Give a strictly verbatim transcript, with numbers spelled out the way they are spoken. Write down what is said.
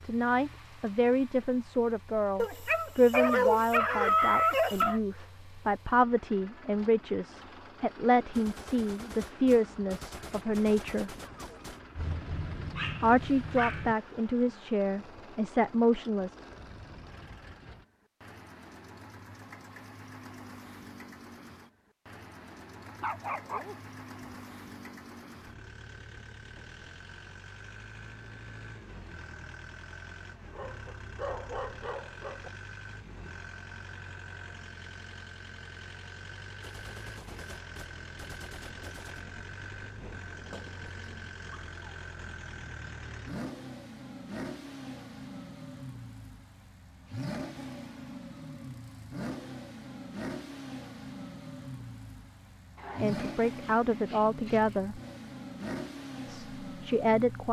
Tonight, a very different sort of girl, driven wild by doubt and youth, by poverty and riches, had let him see the fierceness of her nature. Archie dropped back into his chair and sat motionless. And to break out of it altogether, she added quietly,